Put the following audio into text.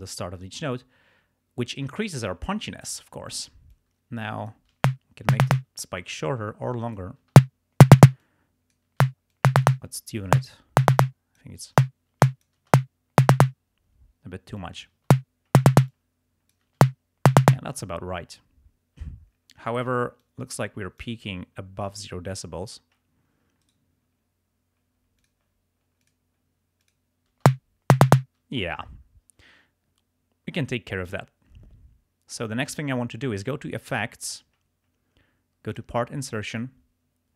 the start of each note, which increases our punchiness, of course. Now, we can make the spike shorter or longer. Let's tune it. I think it's a bit too much. Yeah, that's about right. However, looks like we're peaking above 0 decibels. Yeah, we can take care of that. So the next thing I want to do is go to Effects, go to Part Insertion,